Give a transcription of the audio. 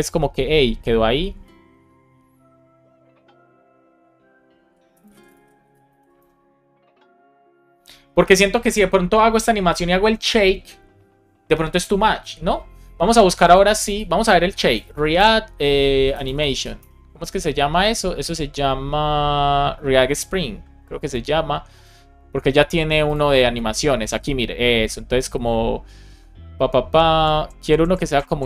Es como que, hey, quedó ahí. Porque siento que si de pronto hago esta animación y hago el shake, de pronto es too much, ¿no? Vamos a buscar ahora sí, vamos a ver el shake. React Animation. ¿Cómo es que se llama eso? Eso se llama React Spring, creo que se llama. Porque ya tiene uno de animaciones. Aquí, mire, eso. Entonces como... quiero uno que sea como